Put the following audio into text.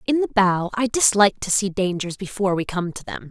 In the bow, I dislike to see dangers before we come to them.